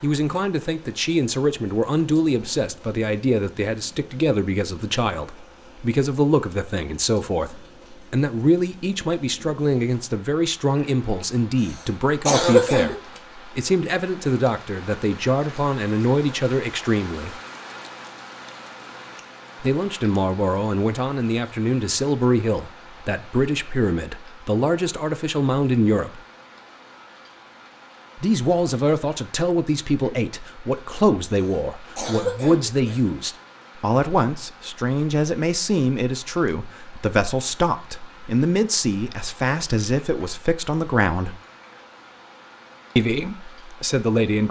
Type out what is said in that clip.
He was inclined to think that she and Sir Richmond were unduly obsessed by the idea that they had to stick together because of the child, because of the look of the thing, and so forth, and that really each might be struggling against a very strong impulse indeed to break off the affair. It seemed evident to the doctor that they jarred upon and annoyed each other extremely. They lunched in Marlborough and went on in the afternoon to Silbury Hill, that British pyramid, the largest artificial mound in Europe. These walls of earth ought to tell what these people ate, what clothes they wore, what woods they used. All at once, strange as it may seem, it is true, the vessel stopped, in the mid-sea, as fast as if it was fixed on the ground. "Evie," said the lady in